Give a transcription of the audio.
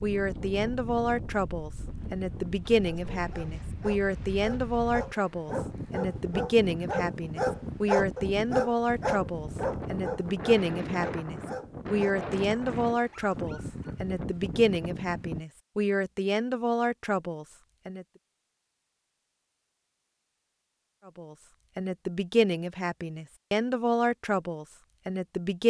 We are at the end of all our troubles, and at the beginning of happiness. We are at the end of all our troubles, and at the beginning of happiness. We are at the end of all our troubles, and at the beginning of happiness. We are at the end of all our troubles, and at the beginning of happiness. We are at the end of all our troubles, and at the beginning of happiness. End of all our troubles, and at the beginning